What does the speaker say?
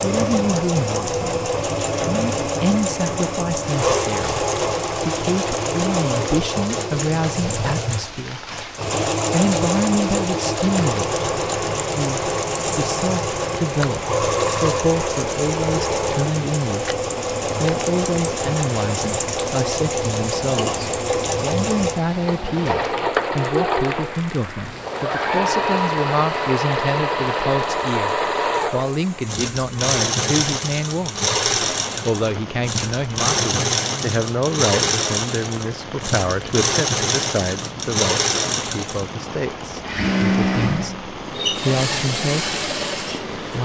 Whatever you do in life, make any sacrifice necessary to keep in an ambition-arousing atmosphere, an environment that would stimulate you to self-develop, where thoughts are always turned inward. They are always analyzing, dissecting themselves, wondering how they appear and what people think of them. But the Corsican's remark was intended for the poet's ear, while Lincoln did not know who his man was, although he came to know him afterwards. They have no right within their municipal power to attempt to decide the rights of the people of the States. Little things? he asked himself.